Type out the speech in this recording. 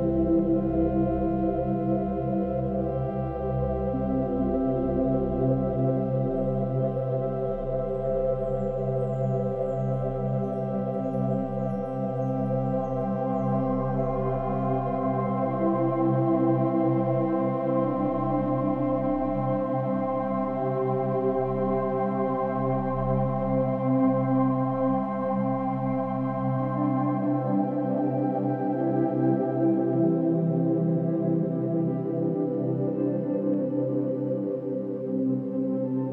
(no speech)